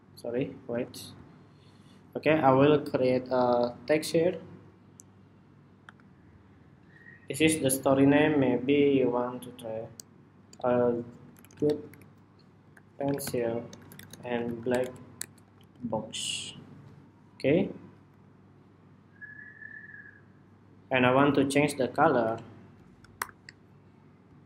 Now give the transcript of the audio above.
sorry, wait. Okay, I will create a text here. This is the story name. Maybe you want to try a good pencil and black box. Okay, and I want to change the color.